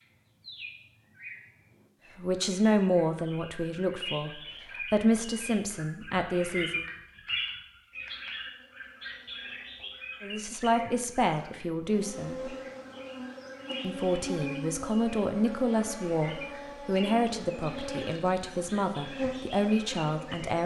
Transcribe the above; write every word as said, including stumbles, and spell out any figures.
which is no more than what we have looked for, that Mister Simpson at the Assisi. His life is spared if he will do so. In fourteen was Commodore Nicholas Waugh, who inherited the property in right of his mother, the only child and heir